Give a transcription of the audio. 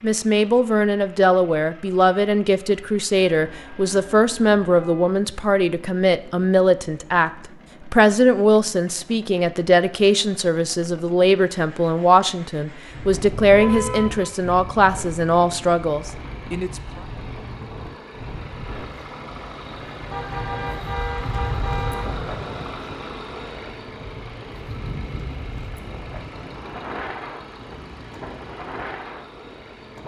Miss Mabel Vernon of Delaware, beloved and gifted crusader, was the first member of the Woman's Party to commit a militant act. President Wilson, speaking at the dedication services of the Labor Temple in Washington, was declaring his interest in all classes and all struggles.